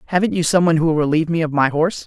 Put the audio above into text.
Haven't you someone who will relieve me of my horse?